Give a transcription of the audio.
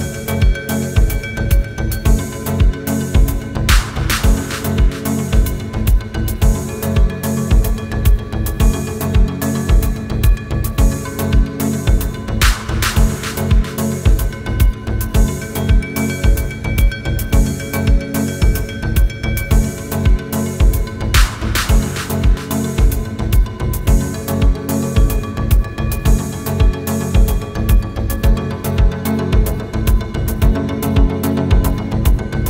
(no speech)